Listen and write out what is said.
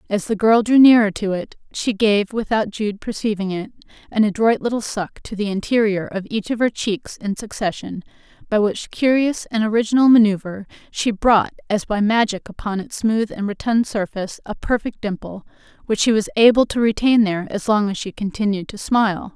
As the girl drew nearer to it, she gave, without Jude perceiving it, an adroit little suck to the interior of each of her cheeks in succession, by which curious and original maneuver she brought, as by magic upon its smooth and rotund surface, a perfect dimple, which she was able to retain there as long as she continued to smile.